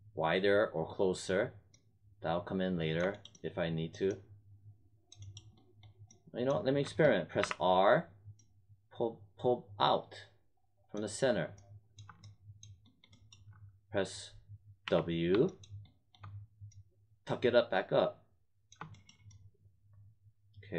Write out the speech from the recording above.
wider or closer. That'll come in later if I need to. You know what? Let me experiment. Press R, pull out from the center. Press W, tuck it up back up.